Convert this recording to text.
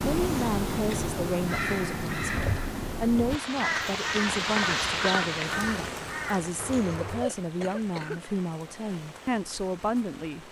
Many a man curses the rain that falls upon his head, and knows not that it brings abundance to gather their anger, as is seen in the person of a young man of whom I will tell you. Hence so abundantly